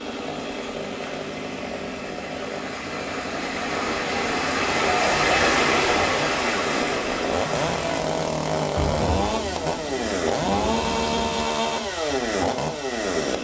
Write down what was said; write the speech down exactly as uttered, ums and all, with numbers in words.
(no speech)